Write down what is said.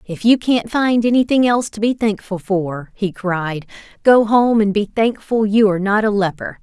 "If you can't find anything else to be thankful for," he cried, "go home and be thankful you are not a leper."